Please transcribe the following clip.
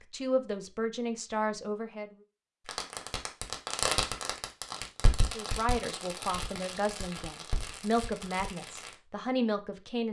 2 of those burgeoning stars overhead. Those rioters will quaff in their guzzling den, milk of madness, the honey milk of Canaan.